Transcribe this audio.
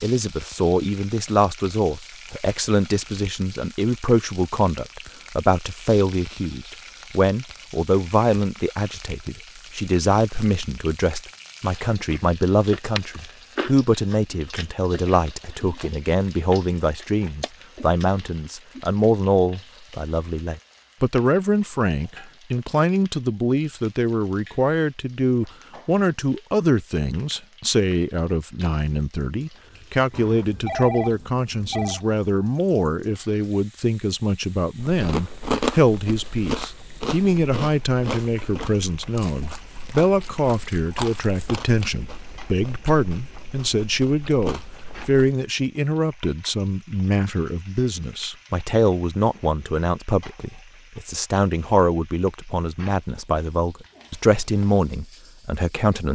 Elizabeth saw even this last resource, her excellent dispositions and irreproachable conduct, about to fail the accused, when, although violently agitated, she desired permission to address "My country, my beloved country, who but a native can tell the delight I took in again beholding thy streams, thy mountains, and more than all, thy lovely lake." But the Reverend Frank, inclining to the belief that they were required to do one or two other things, say out of 9 and 30, calculated to trouble their consciences rather more if they would think as much about them, held his peace. Deeming it a high time to make her presence known, Bella coughed here to attract attention, begged pardon, and said she would go, fearing that she interrupted some matter of business. My tale was not one to announce publicly. Its astounding horror would be looked upon as madness by the vulgar. She was dressed in mourning, and her countenance